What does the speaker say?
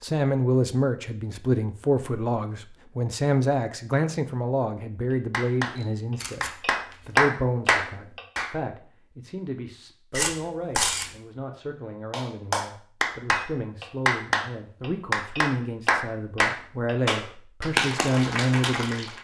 Sam and Willis Murch had been splitting 4-foot logs when Sam's axe, glancing from a log, had buried the blade in his instep. The great bones were cut. In fact, it seemed to be spouting all right and was not circling around anymore, but was swimming slowly ahead. The recoil threw me against the side of the boat, where I lay, partially stunned and unable to move.